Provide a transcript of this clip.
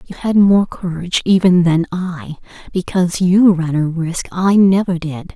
You had more courage even than I, because you ran a risk I never did.